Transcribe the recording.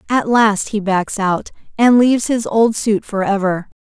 At last he backs out and leaves his old suit forever.